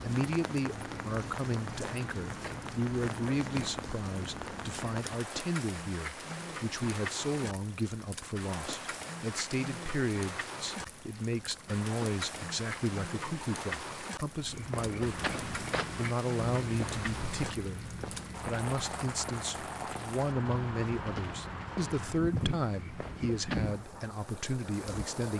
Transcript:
Immediately on our coming to anchor, we were agreeably surprised to find our Tyndall beer, which we had so long given up for lost. At stated periods, it makes a noise exactly like a cuckoo clock. The compass of my work will not allow me to be particular, but I must instance one among many others. This is the third time he has had an opportunity of extending